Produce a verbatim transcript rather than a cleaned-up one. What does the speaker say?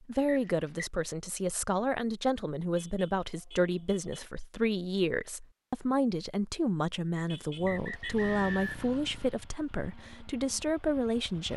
Very good of this person to see a scholar and a gentleman who has been about his dirty business for three years. Tough-minded and too much a man of the world to allow my foolish fit of temper to disturb a relationship